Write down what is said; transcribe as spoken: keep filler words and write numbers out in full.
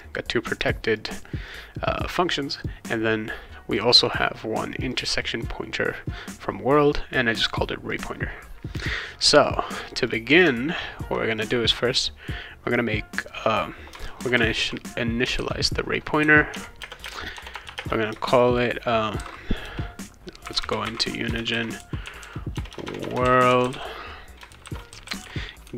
got two protected uh, functions, and then we also have one intersection pointer from world, and I just called it ray pointer. So to begin, what we're going to do is first we're going to make um, we're going to initialize the ray pointer. We're going to call it um, let's go into Unigine world